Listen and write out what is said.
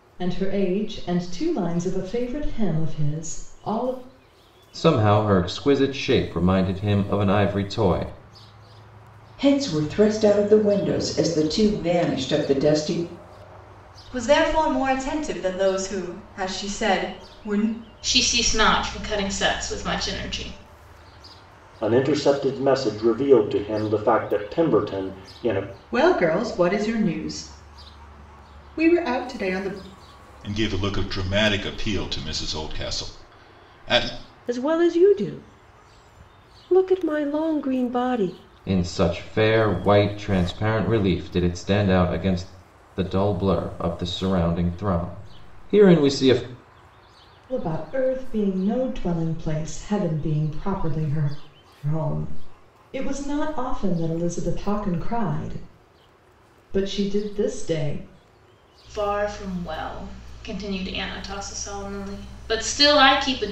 and her age, and 2 lines of a favorite hymn of his, all. Somehow her exquisite shape reminded him of an ivory toy. Heads were thrust out of the windows as the 2 vanished up the dusty. Was therefore more attentive than those who, as she said, were. She ceased not from cutting sets with much energy. An intercepted message revealed to him the fact that Pemberton, Well, girls, what is your news? We were out today on the... And gave a look of dramatic appeal to Mrs. Oldcastle. As well as you do. Look at my long green body. In such fair, white, transparent relief did it stand out against the dull blur of the surrounding throng. Herein we see about earth being no dwelling place, heaven being properly her home. It was not often that Elizabeth Hawken cried, but she did this day. Far from well, continued Aunt Atossa solemnly, but still I keep a